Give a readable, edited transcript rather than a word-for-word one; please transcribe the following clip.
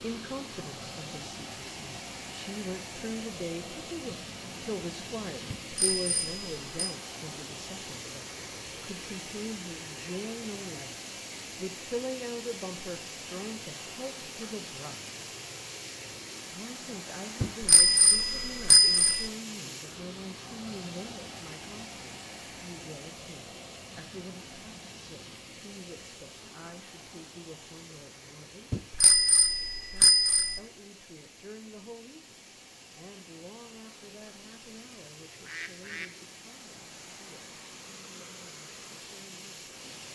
In confidence of this secrecy, she went through the day pretty well, till the squire, who was now advanced into the second letter, could contain his joy no less, with filling out a bumper drank a health to the bride. I think I have been explicit enough in assuring you that when I see you merit my confidence, you will attend. After what has passed, sir, do you expect I should take you upon your word? Out we treat during the whole evening, and long after that half an hour which was related to trial.